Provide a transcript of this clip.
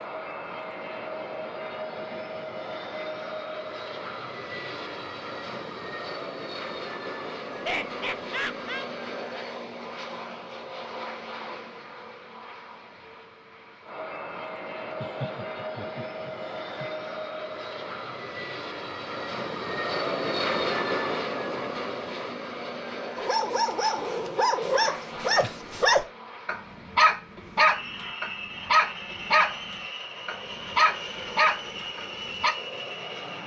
(no speech)